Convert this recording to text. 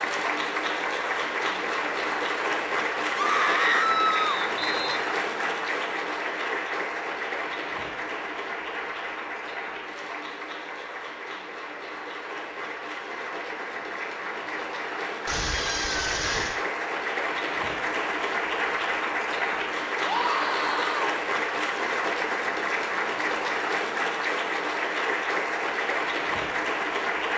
(no speech)